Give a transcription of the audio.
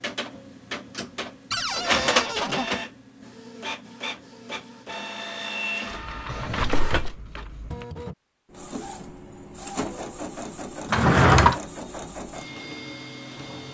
(no speech)